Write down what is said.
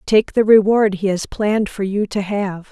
Take the reward He has planned for you to have.